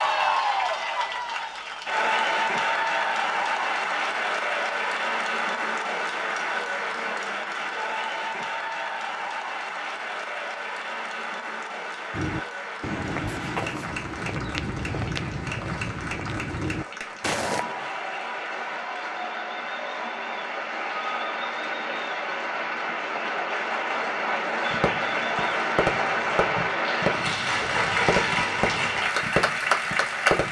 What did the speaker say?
(no speech)